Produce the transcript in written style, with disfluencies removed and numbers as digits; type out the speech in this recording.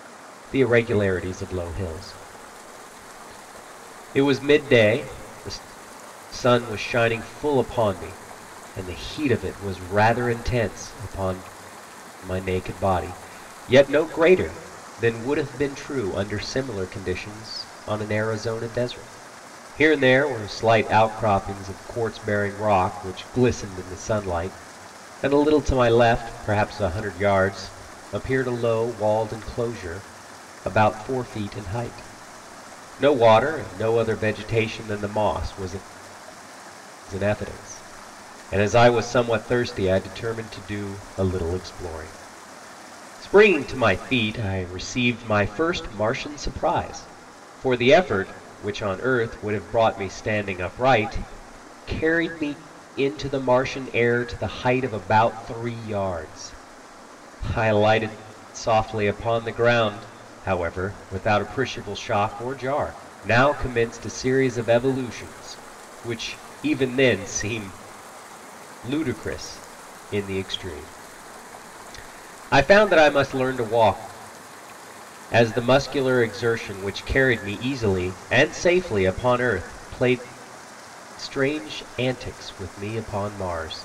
the irregularities of low hills. It was midday, the sun was shining full upon me, and the heat of it was rather intense upon my naked body, yet no greater than would have been true under similar conditions on an Arizona desert. Here and there were slight outcroppings of quartz-bearing rock which glistened in the sunlight, and a little to my left, perhaps 100 yards, appeared a low, walled enclosure about 4 feet in height. No water and no other vegetation than the moss was in evidence, and as I was somewhat thirsty, I determined to do a little exploring. Springing to my feet, I received my first Martian surprise, for the effort, which on Earth would have brought me standing upright, carried me into the Martian air to the height of about 3 yards. I alighted softly upon the ground, however, without appreciable shock or jar. Now commenced a series of evolutions, which even then seemed ludicrous in the extreme. I found that I must learn to walk, as the muscular exertion which carried me easily and safely upon Earth played strange antics with me upon Mars.